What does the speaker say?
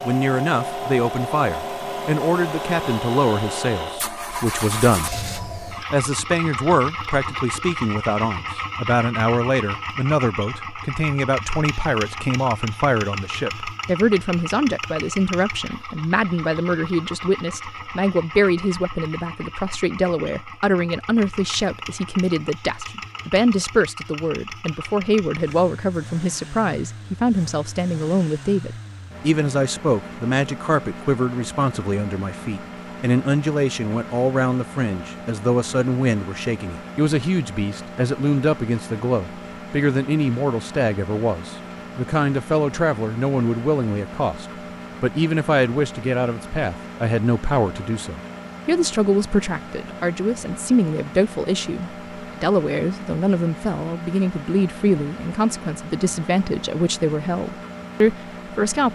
When near enough, they opened fire and ordered the captain to lower his sails, which was done, as the Spaniards were, practically speaking, without arms. About an hour later, another boat, containing about 20 pirates, came off and fired on the ship. Diverted from his object by this interruption, and maddened by the murder he had just witnessed, Magua buried his weapon in the back of the prostrate Delaware, uttering an unearthly shout as he committed the dastard. The band dispersed at the word, and before Hayward had well recovered from his surprise, he found himself standing alone with David. Even as I spoke, the magic carpet quivered responsively under my feet, and an undulation went all round the fringe, as though a sudden wind were shaking it. It was a huge beast, as it loomed up against the glow, bigger than any mortal stag ever was, the kind of fellow traveler no one would willingly accost. But even if I had wished to get out of its path, I had no power to do so. Here the struggle was protracted, arduous, and seemingly of doubtful issue. The Delawares, though none of them fell, beginning to bleed freely in consequence of the disadvantage at which they were held. For a scalp